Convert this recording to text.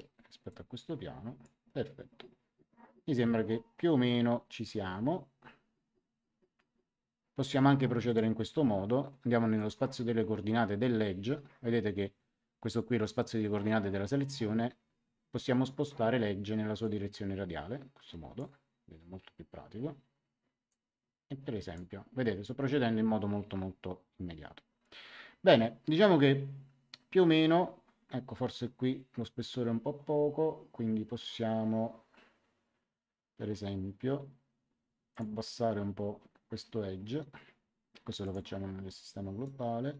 rispetto a questo piano. Perfetto, mi sembra che più o meno ci siamo. Possiamo anche procedere in questo modo. Andiamo nello spazio delle coordinate dell'edge, vedete che questo qui è lo spazio di coordinate della selezione. Possiamo spostare l'edge nella sua direzione radiale, in questo modo, è molto più pratico. E per esempio, vedete, sto procedendo in modo molto immediato. Bene, diciamo che più o meno, ecco, forse qui lo spessore è un po' poco, quindi possiamo, per esempio, abbassare un po' questo edge. Questo lo facciamo nel sistema globale.